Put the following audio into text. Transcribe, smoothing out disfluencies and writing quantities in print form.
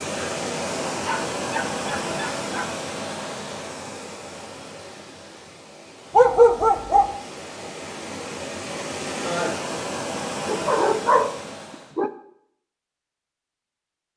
(no speech)